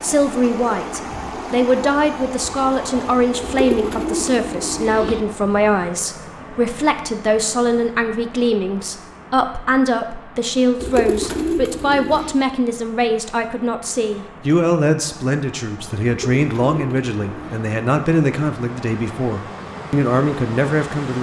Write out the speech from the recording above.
silvery white. They were dyed with the scarlet and orange flaming of the surface, now hidden from my eyes. Reflected those sullen and angry gleamings. Up and up the shields rose, but by what mechanism raised I could not see. UL led splendid troops that he had trained long and rigidly, and they had not been in the conflict the day before. An army could never have come to the